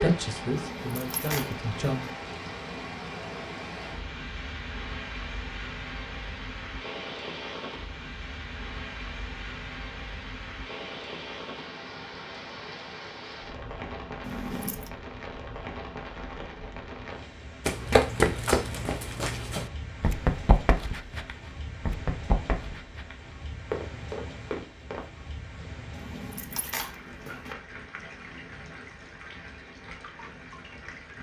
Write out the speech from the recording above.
Antes vezes, tchau.